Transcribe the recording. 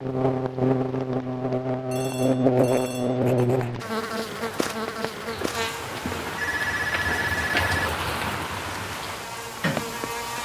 (no speech)